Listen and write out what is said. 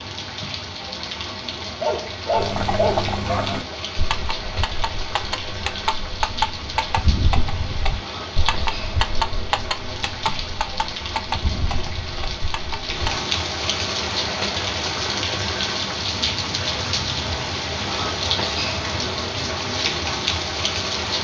(no speech)